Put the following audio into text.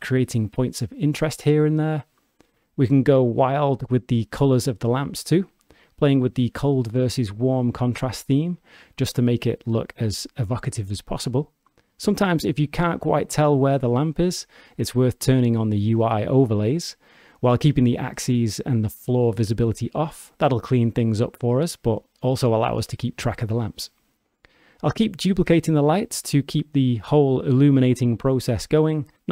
creating points of interest here and there. We can go wild with the colors of the lamps too, playing with the cold versus warm contrast theme just to make it look as evocative as possible. Sometimes if you can't quite tell where the lamp is, it's worth turning on the UI overlays while keeping the axes and the floor visibility off. That'll clean things up for us, but also allow us to keep track of the lamps. I'll keep duplicating the lights to keep the whole illuminating process going.